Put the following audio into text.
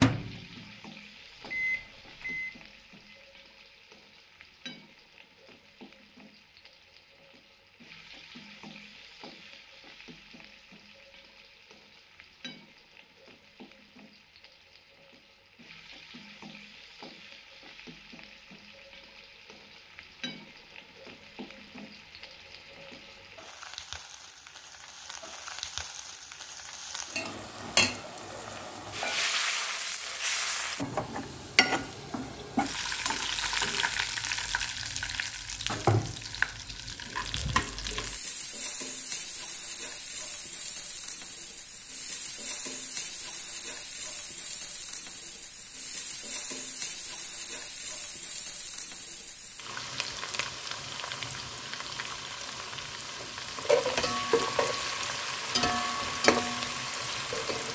(no speech)